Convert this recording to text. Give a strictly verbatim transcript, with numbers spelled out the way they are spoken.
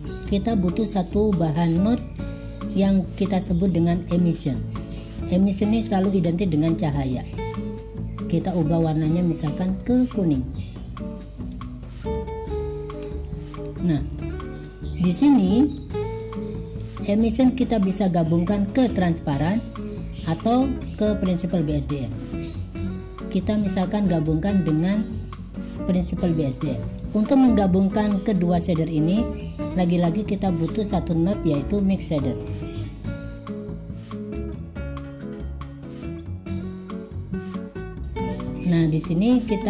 kita butuh satu bahan not yang kita sebut dengan emission. Emission ini selalu identik dengan cahaya. Kita ubah warnanya misalkan ke kuning. Nah, di sini emission kita bisa gabungkan ke transparan atau ke prinsipal B S D M. Kita misalkan gabungkan dengan prinsipal B S D M. Untuk menggabungkan kedua shader ini, lagi-lagi kita butuh satu node yaitu mix shader. Nah, di sini kita